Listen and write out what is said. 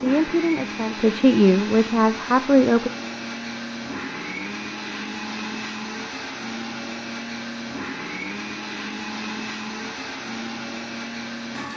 The impudent attempt to cheat you, which has happily opened